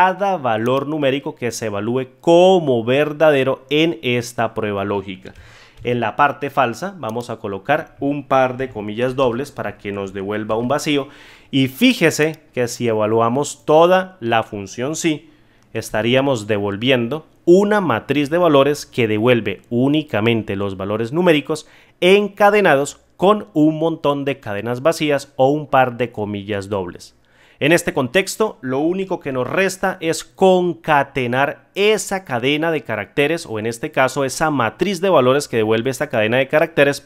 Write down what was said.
cada valor numérico que se evalúe como verdadero en esta prueba lógica. En la parte falsa vamos a colocar un par de comillas dobles para que nos devuelva un vacío. Y fíjese que si evaluamos toda la función sí, estaríamos devolviendo una matriz de valores que devuelve únicamente los valores numéricos encadenados con un montón de cadenas vacías o un par de comillas dobles. En este contexto, lo único que nos resta es concatenar esa cadena de caracteres, o en este caso esa matriz de valores que devuelve esta cadena de caracteres,